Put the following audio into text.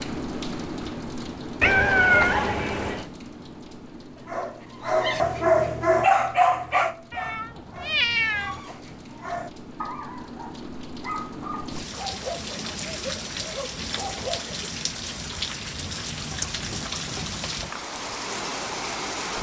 (no speech)